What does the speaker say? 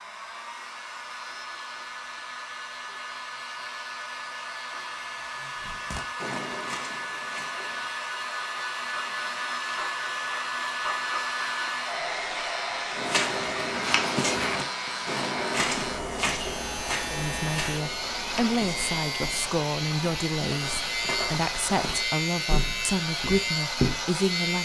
And lay aside your scorn and your delays, and accept a lover, son of Gwyddno, is in the land.